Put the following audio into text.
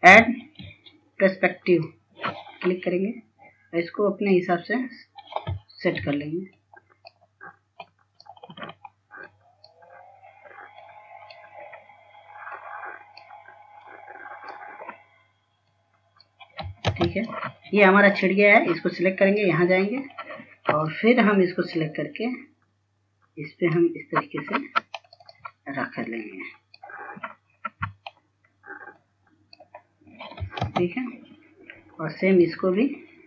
Add perspective click करेंगे, इसको अपने हिसाब से सेट कर लेंगे। ठीक है, ये हमारा छिड़ गया है। इसको सिलेक्ट करेंगे, यहाँ जाएंगे और फिर हम इसको सिलेक्ट करके इस पे हम इस तरीके से रख लेंगे। ठीक है, और सेम इसको भी